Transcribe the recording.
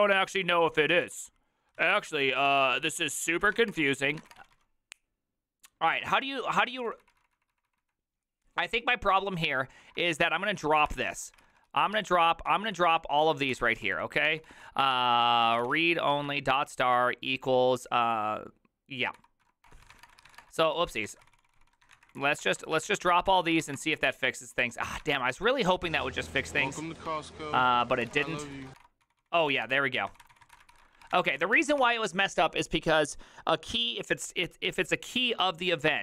don't actually know if it is. Actually, this is super confusing. All right, how do you... I think my problem here is that I'm going to drop this. I'm going to drop all of these right here, okay? Read only .star equals, yeah. So, oopsies. Let's just drop all these and see if that fixes things. Ah, damn, I was really hoping that would just fix things. Welcome to Costco. But it didn't. Oh, yeah, there we go. Okay, the reason why it was messed up is because a key, if it's a key of the event,